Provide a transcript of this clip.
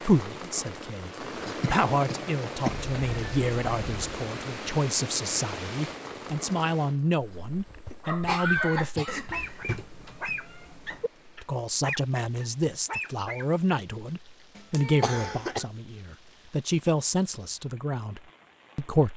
"Fool," said Kay, "thou art ill taught to remain a year at Arthur's court with choice of society, and smile on no one, and now before the face to call such a man as this the flower of knighthood." Then he gave her a box on the ear, that she fell senseless to the ground.